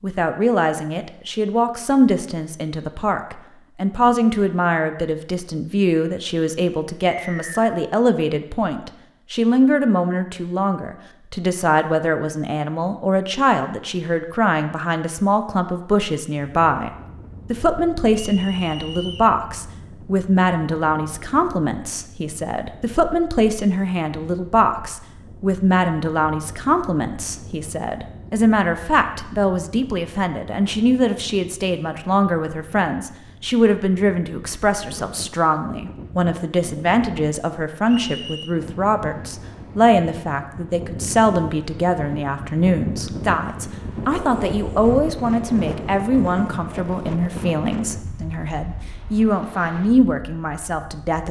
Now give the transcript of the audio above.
Without realizing it, she had walked some distance into the park, and pausing to admire a bit of distant view that she was able to get from a slightly elevated point, she lingered a moment or two longer to decide whether it was an animal or a child that she heard crying behind a small clump of bushes nearby. The footman placed in her hand a little box. "With Madame de Launey's compliments," he said. The footman placed in her hand a little box. "With Madame de Launey's compliments," he said. As a matter of fact, Belle was deeply offended, and she knew that if she had stayed much longer with her friends, she would have been driven to express herself strongly. One of the disadvantages of her friendship with Ruth Roberts lay in the fact that they could seldom be together in the afternoons. "Besides, I thought that you always wanted to make everyone comfortable in her feelings," in her head. "You won't find me working myself to death